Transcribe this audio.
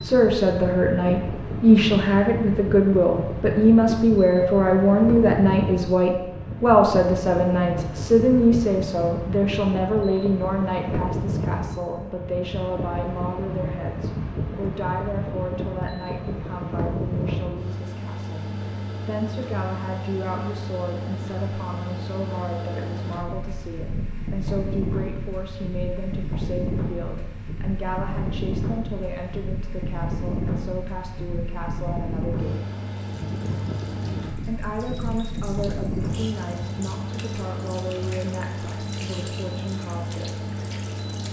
Sir, said the hurt knight, ye shall have it with a good will, but ye must beware, for I warn you that knight is wight. Well, said the 7 knights, sithen ye say so, there shall never lady nor knight pass this castle but they shall abide maugre their heads, or die therefore till that knight be come by whom ye shall lose this castle. Then Sir Galahad drew out his sword, and set upon them so hard that it was marvel to see it, and so through great force he made them to forsake the field, and Galahad chased them till they entered into the castle, and so passed through the castle at another gate. And either promised other of the 2 knights not to depart while they were in that quest, but as fortune caused it.